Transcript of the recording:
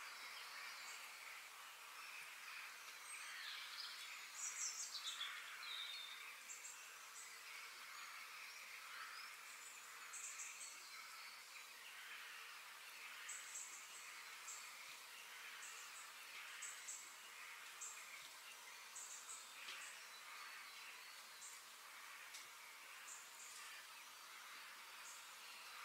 (no speech)